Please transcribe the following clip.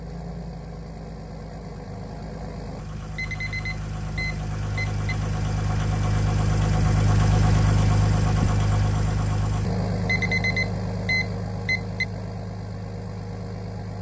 (no speech)